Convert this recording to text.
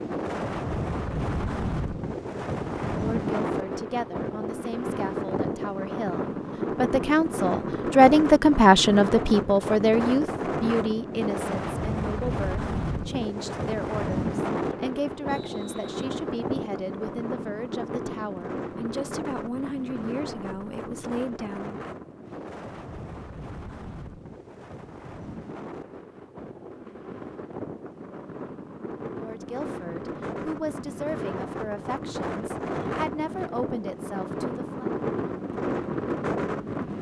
Lord Guildford together on the same scaffold at Tower Hill. But the council, dreading the compassion of the people for their youth, beauty, innocence, and noble birth, changed their orders, and gave directions that she should be beheaded within the verge of the tower. And just about 100 years ago, it was laid down. Lord Guildford, who was deserving of her affections, had never opened itself to the flood.